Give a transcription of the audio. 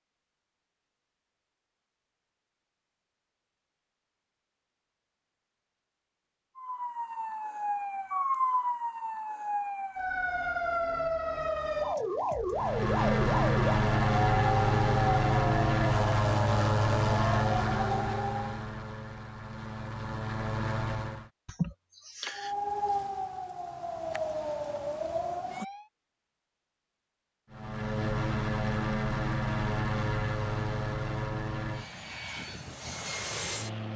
(no speech)